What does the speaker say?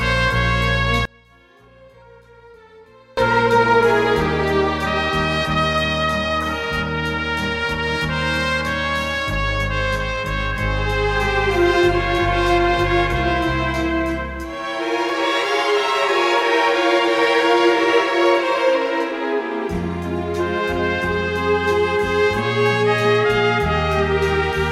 (no speech)